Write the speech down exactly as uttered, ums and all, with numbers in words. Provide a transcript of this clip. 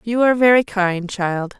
You are very kind, child.